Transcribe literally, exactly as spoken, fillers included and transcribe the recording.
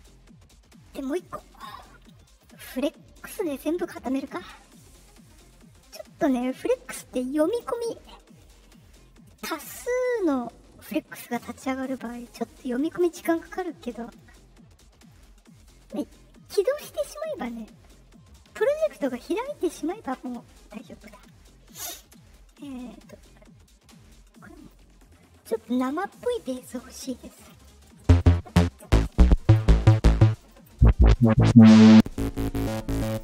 でもう一個フレックスで全部固めるか。ちょっとねフレックスって読み込み多数のフレックスが立ち上がる場合ちょっと読み込み時間かかるけど、ね、起動してしまえばねプロジェクトが開いてしまえばもう大丈夫だ。えーとこれちょっと生っぽいベース欲しいです。